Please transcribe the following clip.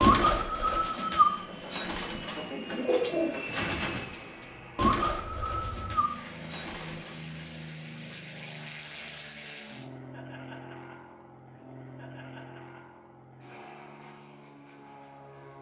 (no speech)